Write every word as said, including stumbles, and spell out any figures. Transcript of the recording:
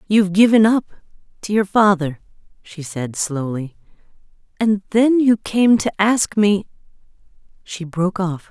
"You've given up to your father," she said slowly. "And then you came to ask me—" She broke off,